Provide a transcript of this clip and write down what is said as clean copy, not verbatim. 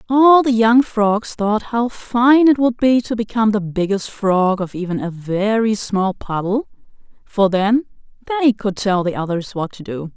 All the young frogs thought how fine it would be to become the biggest frog of even a very small puddle, for then they could tell the others what to do.